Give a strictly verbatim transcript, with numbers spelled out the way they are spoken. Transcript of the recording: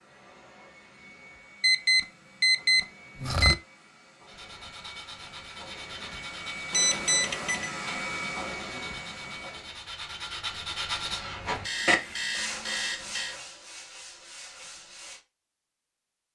(no speech)